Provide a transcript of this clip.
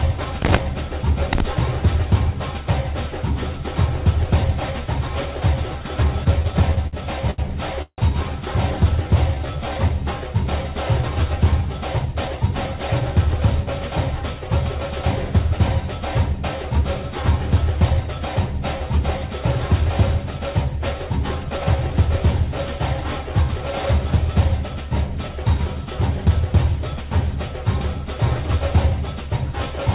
(no speech)